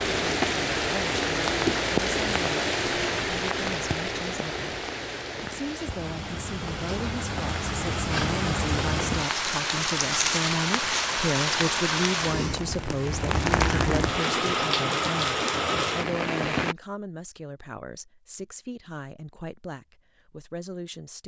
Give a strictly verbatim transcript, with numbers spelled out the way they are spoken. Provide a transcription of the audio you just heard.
Right, everything is much as ever. It seems as though I can see him guarding his flocks sits silently by steps talking to rest for a moment, here, which would lead one to suppose that he was a bloodthirsty and dreaded man, although a man of uncommon muscular powers, six feet high and quite black, with resolution